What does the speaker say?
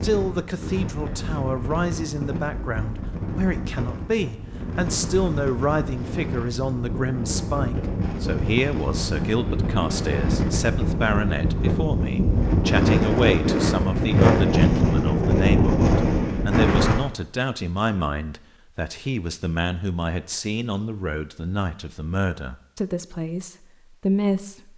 Still the cathedral tower rises in the background where it cannot be, and still no writhing figure is on the grim spike. So here was Sir Gilbert Carstairs, 7th Baronet, before me, chatting away to some of the other gentlemen of the neighbourhood, and there was not a doubt in my mind that he was the man whom I had seen on the road the night of the murder. To this place, the myths,